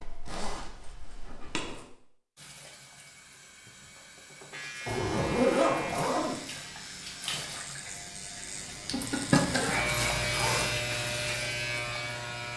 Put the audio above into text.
(no speech)